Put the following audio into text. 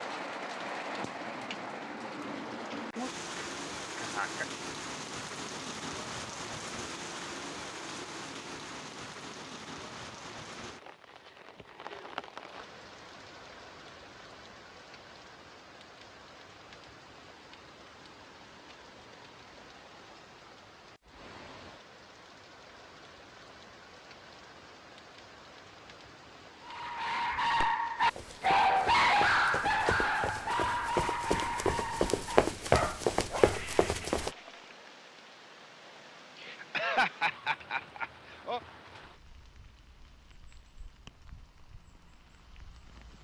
Casaca. Oh.